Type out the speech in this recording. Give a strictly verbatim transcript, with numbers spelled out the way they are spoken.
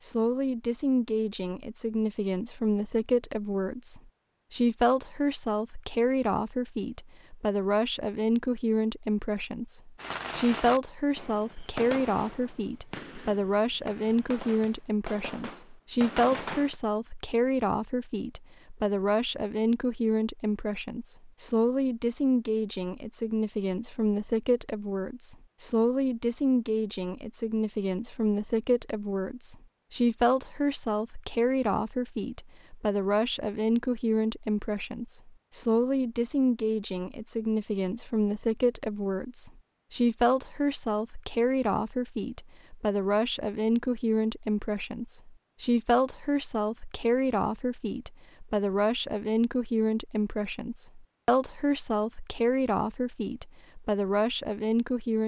slowly disengaging its significance from the thicket of words. She felt herself carried off her feet by the rush of incoherent impressions. She felt herself carried off her feet by the rush of incoherent impressions. She felt herself carried off her feet by the rush of incoherent impressions, slowly disengaging its significance from the thicket of words. Slowly disengaging its significance from the thicket of words. She felt herself carried off her feet by the rush of incoherent impressions, slowly disengaging its significance from the thicket of words. She felt herself carried off her feet by the rush of incoherent impressions. She felt herself carried off her feet by the rush of incoherent impressions. Felt herself carried off her feet by the rush of incoherent